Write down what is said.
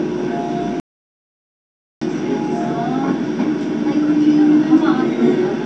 (no speech)